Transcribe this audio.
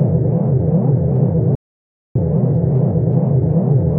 (no speech)